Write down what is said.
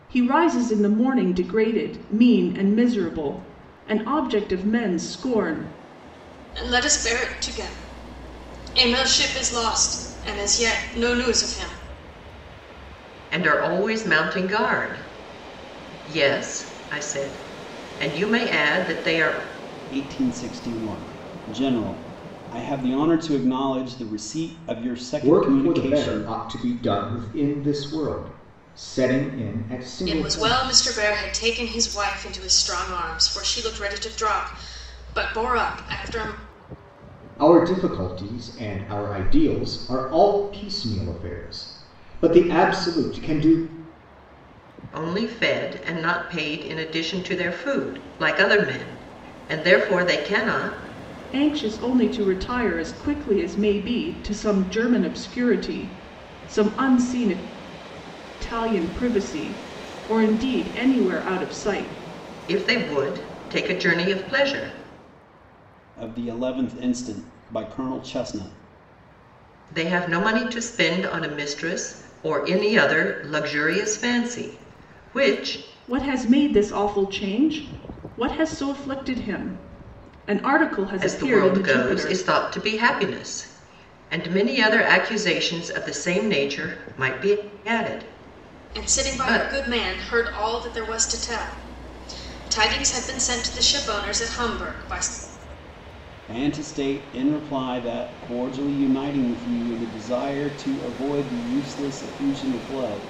He rises in the morning degraded, mean, and miserable, an object of men's scorn. And let us bear it together. Emel's ship is lost, and as yet no news of him. And are always mounting guard. Yes, I said, and you may add that they are... 1861. General, I have the honor to acknowledge the receipt of your second communication. Work for the better ought to be done within this world, setting in at single It was points. Well Mr. Bear had taken his wife into his strong arms, for she looked ready to drop, but bore up after him. Our difficulties and our ideals are all piecemeal affairs, but the absolute can do... Only fed and not paid in addition to their food, like other men, and therefore they cannot... Anxious only to retire as quickly as may be to some German obscurity, some unseen Italian privacy, or indeed anywhere out of sight. If they would, take a journey of pleasure. Of the 11th instant, by Colonel Chestnut. They have no money to spend on a mistress or any other luxurious fancy, which... What has made this awful change? What has so afflicted him? An article has appeared in the Jupiter. As the world goes, is thought to be happiness, and many other accusations of the same nature might be added. And sitting by a good man heard all that there was to tell. Tidings had been sent to the ship owners at Hamburg by... And to state in reply that, cordially uniting with you in the desire to avoid the useless effusion of blood,